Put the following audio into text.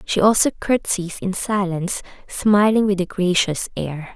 She also curtsies in silence, smiling with a gracious air.